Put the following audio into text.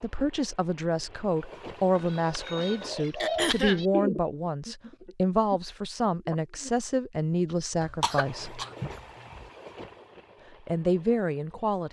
The purchase of a dress coat or of a masquerade suit to be worn but once involves for some an excessive and needless sacrifice, and they vary in quality.